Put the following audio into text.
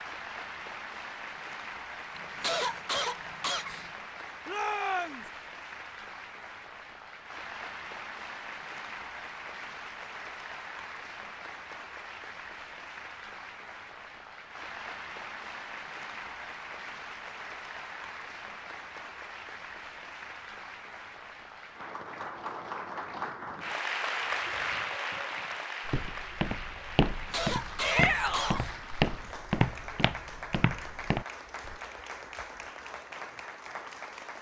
Land!